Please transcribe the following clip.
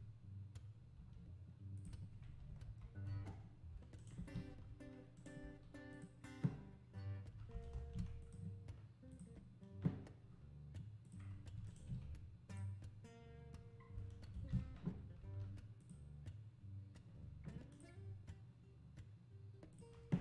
(no speech)